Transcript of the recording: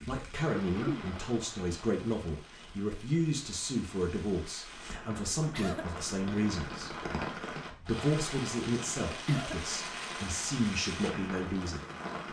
Like Karenina in Tolstoy's great novel, he refused to sue for a divorce, and for something of the same reasons. Divorce was in itself useless, and sin should not be made easy.